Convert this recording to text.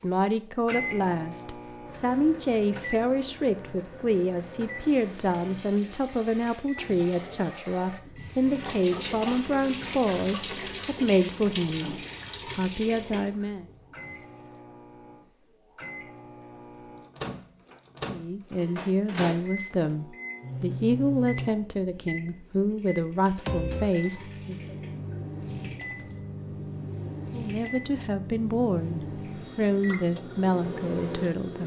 Bloody cold at last! Sammy Jay fairly shrieked with glee as he peered down from the top of an apple tree at Chatterer in the cage Farmer Brown's boy had made for him. Happy as I may and hear thy wisdom, the eagle led him to the king, who, with a wrathful face, never to have been born, crooned the melancholy turtle dove.